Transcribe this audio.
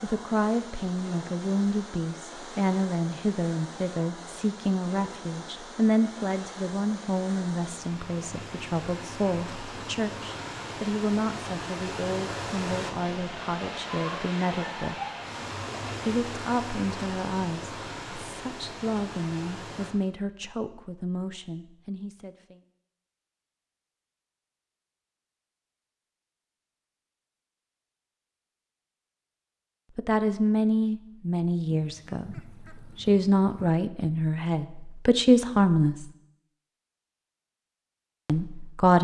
With a cry of pain like a wounded beast, Anna ran hither and thither, seeking a refuge, and then fled to the one home and resting place of the troubled soul, the church. But he will not suffer the old, humble Arler cottage here to be meddled with. He looked up into her eyes. Such love in them has made her choke with emotion, and he said faintly, "But that is many, many years ago. She is not right in her head, but she is harmless. God